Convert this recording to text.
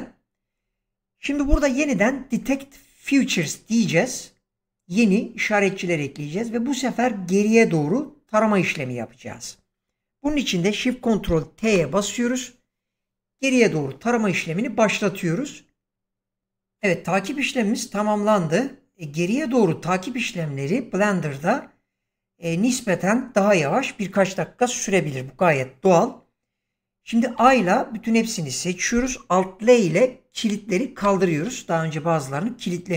Şimdi burada yeniden detect futures diyeceğiz. Yeni işaretçiler ekleyeceğiz ve bu sefer geriye doğru tarama işlemi yapacağız. Bunun için de Shift Ctrl T'ye basıyoruz. Geriye doğru tarama işlemini başlatıyoruz. Evet, takip işlemimiz tamamlandı. Geriye doğru takip işlemleri Blender'da nispeten daha yavaş, birkaç dakika sürebilir. Bu gayet doğal. Şimdi A ile bütün hepsini seçiyoruz. Alt L ile kilitleri kaldırıyoruz. Daha önce bazılarını kilitlemiştik.